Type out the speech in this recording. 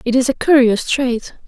It is a curious trait.